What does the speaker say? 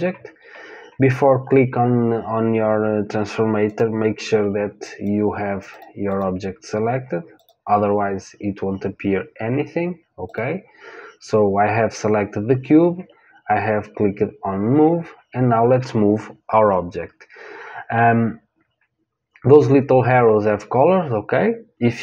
object. Before click on your transformator, make sure that you have your object selected, otherwise it won't appear anything. Okay, so I have selected the cube, I have clicked on move, and now let's move our object. Those little arrows have colors. Okay, if